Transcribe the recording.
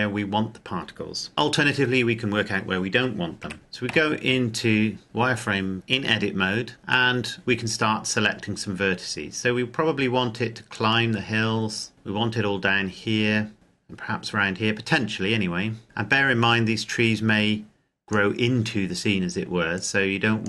where we want the particles. Alternatively, we can work out where we don't want them. So we go into wireframe in edit mode and we can start selecting some vertices. So we probably want it to climb the hills. We want it all down here and perhaps around here, potentially anyway. And bear in mind these trees may grow into the scene, as it were, so you don't